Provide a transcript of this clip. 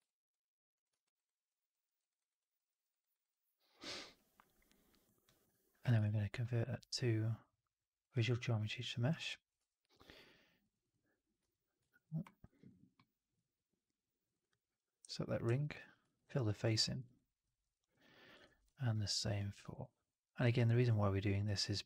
And then we're going to convert that to visual geometry to mesh. Set that ring, fill the face in, and the same for. And again, the reason why we're doing this is